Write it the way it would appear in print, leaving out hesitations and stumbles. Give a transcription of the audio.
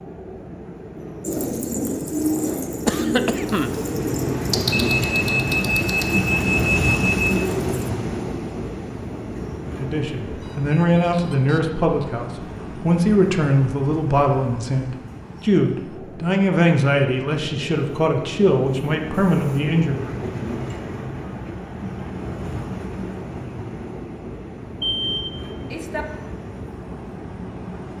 And then ran out to the nearest public house, whence he returned with a little Bible in his hand. Jude, dying of anxiety lest she should have caught a chill which might permanently injure her.